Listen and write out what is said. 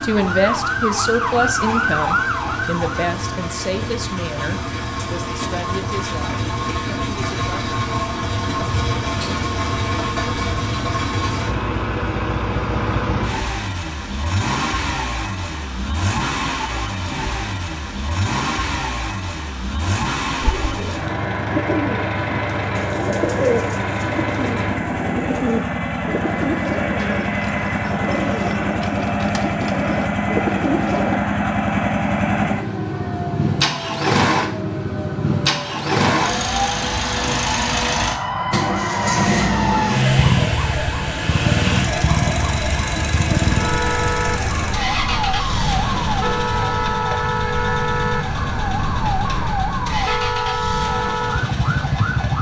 to invest his surplus income in the best and safest manner was the study of his life.